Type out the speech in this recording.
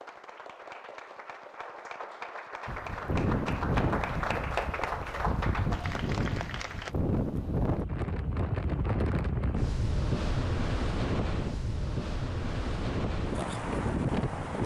(no speech)